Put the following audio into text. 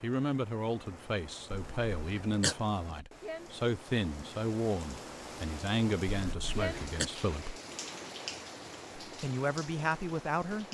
He remembered her altered face, so pale even in the firelight, so thin, so worn, and his anger began to smoke against Philip. Can you ever be happy without her?